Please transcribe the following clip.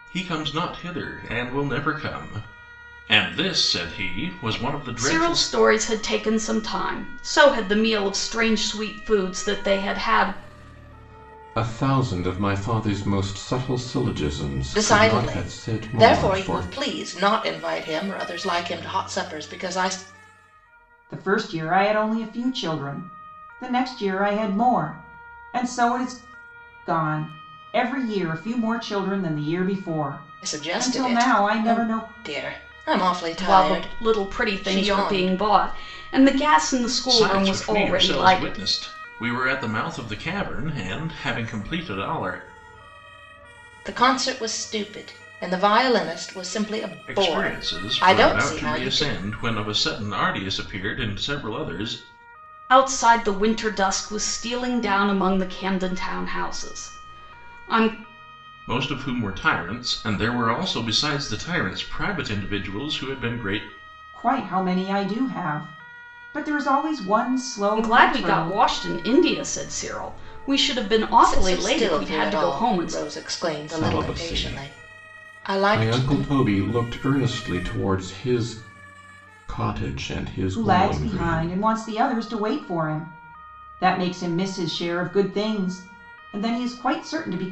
he comes not hither, and will never come. And this, said he, was one of the dreadful... Cyril's stories had taken some time. So had the meal of strange sweet foods that they had had. 1,000 of my father's most subtle syllogisms decidedly could not have said more. Therefore you will please not invite him or others like him to hot suppers, because The first year I had only a few children. The next year I had more. And so it has gone. Every year a few more children than the year before. I suggested Until now I never know... Dear, I'm awfully tired. While the little pretty things were being bought, and the gas in the schoolroom was already lighted. Witnessed. We were at the mouth of the cavern, and, having completed our... The concert was stupid, and the violinist was simply a bore. Experiences were about to reascend when of a sudden Ardius appeared and several others. Outside, the winter dusk was stealing down among the Camden town houses. Most of whom were tyrants, and there were also, besides the tyrants, private individuals who had been great... Quite how many I do have. But there is always one slow... I'm glad we got washed in India, said Cyril. We should have been awfully late if we'd had to go home and... Rose exclaimed a little impatiently. My Uncle Toby looked earnestly towards his cottage and his... Who lags behind and wants the others to wait for him. That makes him miss his share of good things, and then he is quite certain to be